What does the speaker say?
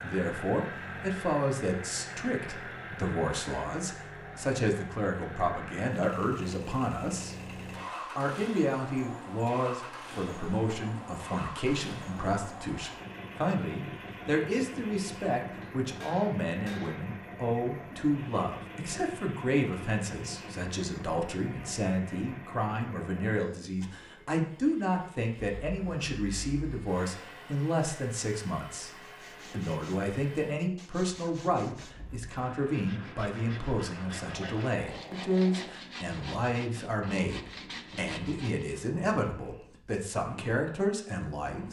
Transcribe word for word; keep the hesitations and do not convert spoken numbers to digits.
Therefore, it follows that strict divorce laws, such as the clerical propaganda urges upon us, are in reality laws for the promotion of fornication and prostitution. Finally, there is the respect which all men and women owe to love, except for grave offenses such as adultery, insanity, crime, or venereal disease. I do not think that anyone should receive a divorce in less than six months. Nor do I think that any personal right is contravened by the imposing of such a delay. Marriages and lives are made, and it is inevitable that some characters and lives